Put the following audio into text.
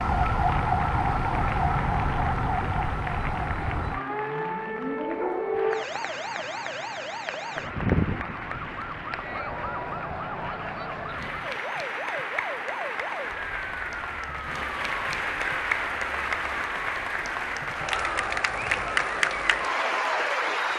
(no speech)